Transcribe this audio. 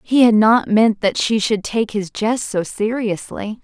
He had not meant that she should take his jest so seriously.